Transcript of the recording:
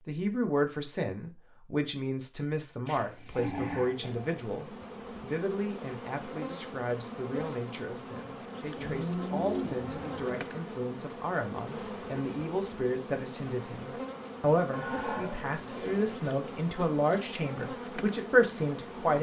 The Hebrew word for sin, which means to miss the mark placed before each individual, vividly and aptly describes the real nature of sin. They traced all sin to the direct influence of Ahriman and the evil spirits that attended him. However, we passed through the smoke into a large chamber, which at first seemed quite